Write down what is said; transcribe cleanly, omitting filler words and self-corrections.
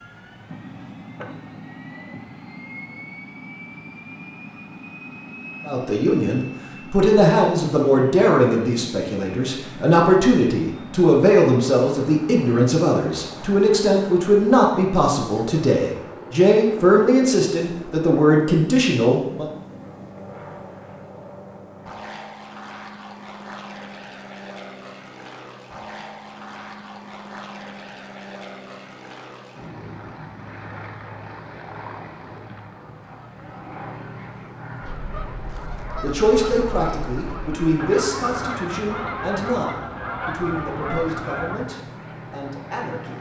About the Union put in the hands of the more daring of these speculators an opportunity to avail themselves of the ignorance of others to an extent which would not be possible today. Jay firmly insisted that the word conditional The choice lay practically between this Constitution and none, between the proposed government and anarchy.